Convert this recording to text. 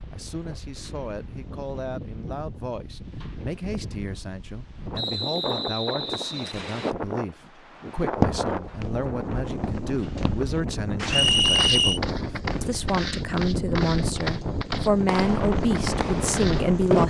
As soon as he saw it, he called out in loud voice, "Make haste here, Sancho, and behold what thou art to see but not to believe. Quick, my son, and learn what magic can do, and wizards and enchanters are capable of." The swamp to come into the monster, for man or beast would sink and be lost